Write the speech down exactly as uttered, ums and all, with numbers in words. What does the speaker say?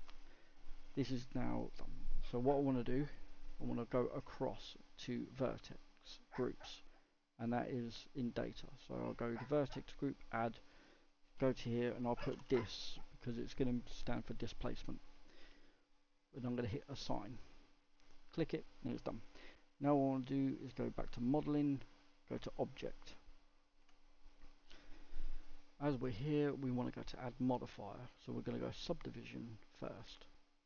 This is now done. So what I want to do, I want to go across to vertex groups, and that is in data. So I'll go to vertex group, add, go to here, and I'll put dis because it's going to stand for displacement. And I'm going to hit assign. Click it, and it's done. Now what I want to do is go back to modeling, go to object. As we're here, we want to go to add modifier, so we're going to go subdivision first.